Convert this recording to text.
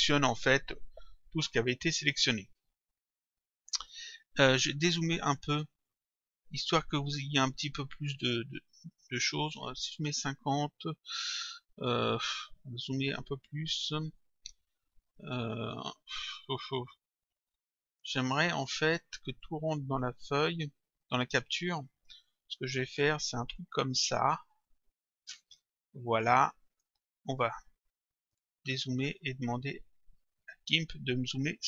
sélectionne en fait tout ce qui avait été sélectionné. Je vais dézoomer un peu, histoire que vous ayez un petit peu plus de choses. Si je mets 50, zoomer un peu plus. J'aimerais en fait que tout rentre dans la feuille, dans la capture. Ce que je vais faire, c'est un truc comme ça. Voilà. On va dézoomer et demander à GIMP de me zoomer